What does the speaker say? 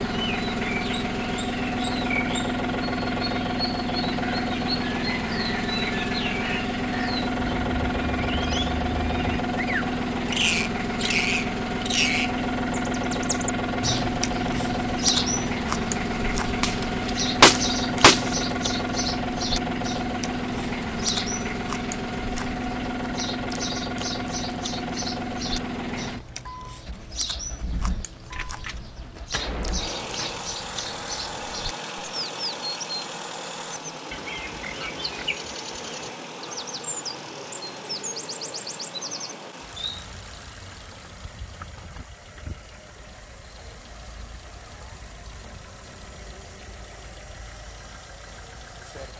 Certo.